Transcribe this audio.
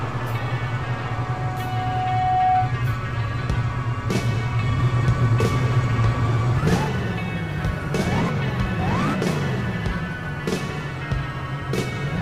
(no speech)